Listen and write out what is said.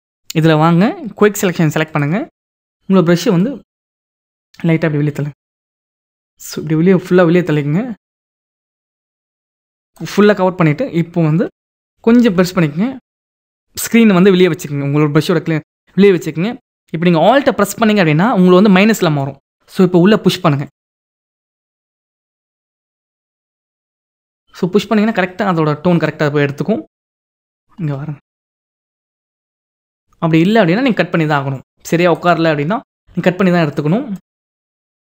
இதில் வாங்க, quick selection select பண்ணுங்கள். உங்களோட ப்ரஷ்ஷை வந்து லைட்டாக அப்படி வெளியே தள்ளுங்க. இப்படி ஃபுல்லாக வெளியே தள்ளிக்குங்க. ஃபுல்லாக கவர் பண்ணிவிட்டு இப்போ வந்து கொஞ்சம் ப்ரெஸ் பண்ணிக்கோங்க. ஸ்க்ரீனை வந்து வெளியே வச்சுக்கோங்க. உங்களோட ப்ரஷ்ஷோட வெளியே வச்சுக்கோங்க. இப்போ நீங்கள் ஆல்ட்டை ப்ரெஸ் பண்ணிங்க அப்படின்னா உங்களுக்கு வந்து மைனஸில் மாறும். ஸோ இப்போ உள்ளே புஷ் பண்ணுங்கள். ஸோ புஷ் பண்ணிங்கன்னா கரெக்டாக அதோட டோன் கரெக்டாக போய் எடுத்துக்கும். இங்கே வரேன். அப்படி இல்லை அப்படின்னா நீங்கள் கட் பண்ணி தான் ஆகணும். சரியாக உட்காரல அப்படின்னா நீங்கள் கட் பண்ணி தான் எடுத்துக்கணும்.